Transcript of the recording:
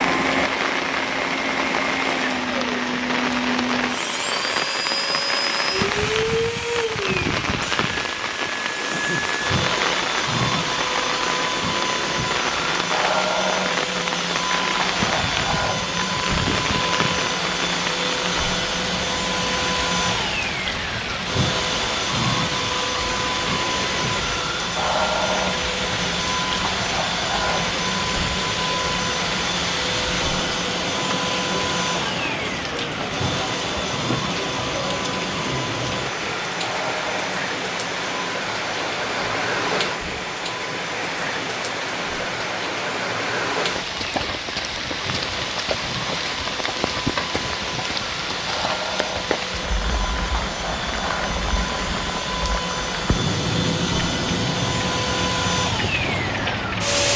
(no speech)